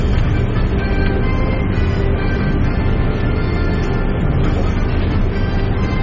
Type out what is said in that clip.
(no speech)